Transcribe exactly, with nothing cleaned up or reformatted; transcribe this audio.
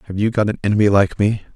Have you got an enemy like me?